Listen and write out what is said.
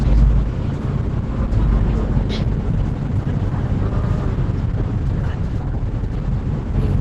(no speech)